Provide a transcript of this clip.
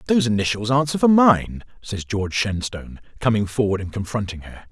"Those initials answer for mine," says George Shenstone, coming forward and confronting her.